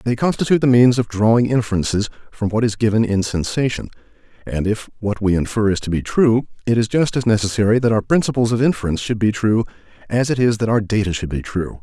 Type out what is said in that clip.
They constitute the means of drawing inferences from what is given in sensation, and if what we infer is to be true, it is just as necessary that our principles of inference should be true as it is that our data should be true.